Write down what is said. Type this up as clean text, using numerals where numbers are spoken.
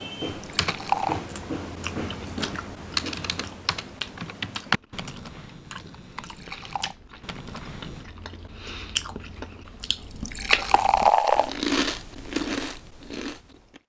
(no speech)